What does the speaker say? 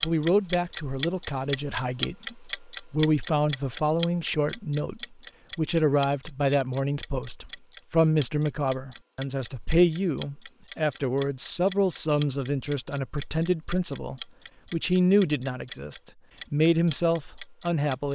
We rode back to her little cottage at Highgate, where we found the following short note, which had arrived by that morning's post, from Mr. Micawber, as to pay you afterwards several sums of interest on a pretended principal which he knew did not exist, made himself, unhappily,